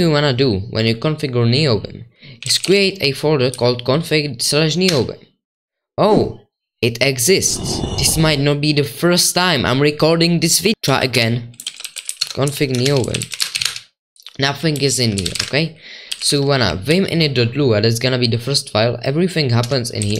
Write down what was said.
What you wanna do when you configure NeoGAN is create a folder called config/NeoGAN. Oh, it exists. This might not be the first time I'm recording this video. Try again. Config NeoGAN. Nothing is in here, okay? So you wanna vim init.lua, that's gonna be the first file. Everything happens in here.